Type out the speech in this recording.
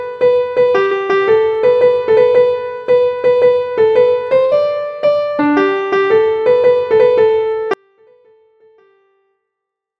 (no speech)